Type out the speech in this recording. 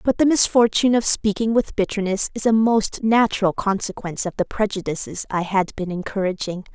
But the misfortune of speaking with bitterness is a most natural consequence of the prejudices I had been encouraging.